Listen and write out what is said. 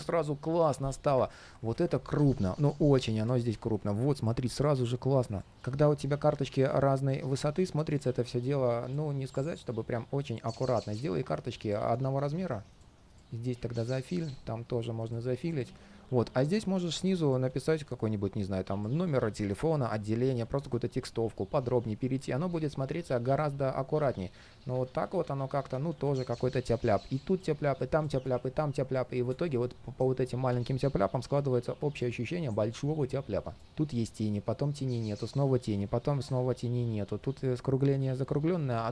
Сразу классно стало. Вот это крупно. Ну, очень оно здесь крупно. Вот, смотри, сразу же классно. Когда у тебя карточки разной высоты, смотрится это все дело, ну, не сказать, чтобы прям очень аккуратно. Сделай карточки одного размера. Здесь тогда зафиль, там тоже можно зафилить. Вот, а здесь можешь снизу написать какой-нибудь, не знаю, там номер телефона, отделение, просто какую-то текстовку, подробнее перейти. Оно будет смотреться гораздо аккуратнее. Но вот так вот оно как-то, ну, тоже какой-то тяп-ляп. И тут тяп-ляп, и там тяп-ляп, и там тяп-ляп. И в итоге вот по вот этим маленьким тяп-ляпам складывается общее ощущение большого тяп-ляпа. Тут есть тени, потом тени нету, снова тени, потом снова тени нету. Тут скругление закругленное,